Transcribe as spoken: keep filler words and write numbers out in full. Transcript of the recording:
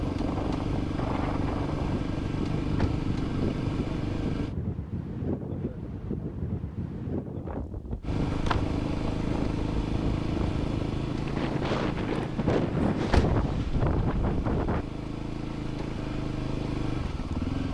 (no speech)